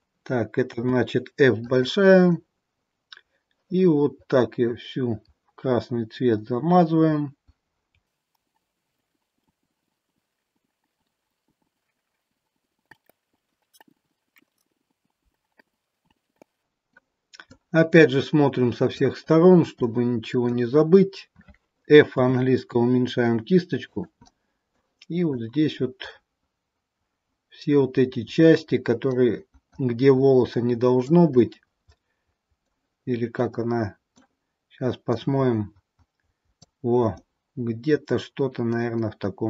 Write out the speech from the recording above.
Так, это значит F большая. И вот так ее всю в красный цвет замазываем. Опять же смотрим со всех сторон, чтобы ничего не забыть. F английского уменьшаем кисточку. И вот здесь вот все вот эти части, которые, где волоса не должно быть. Или как она, сейчас посмотрим. О, где-то что-то, наверное, в таком